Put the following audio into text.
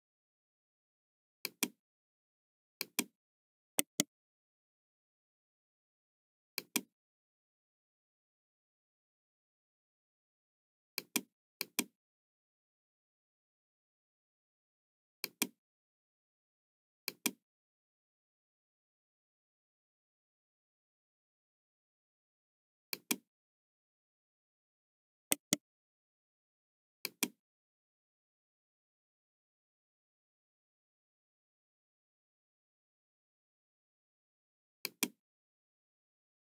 (no speech)